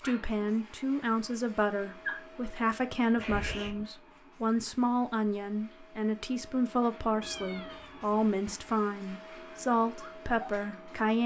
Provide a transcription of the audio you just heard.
Stewpan 2 ounces of butter with half a can of mushrooms, 1 small onion, and a teaspoonful of parsley, all minced fine, salt, pepper, cayenne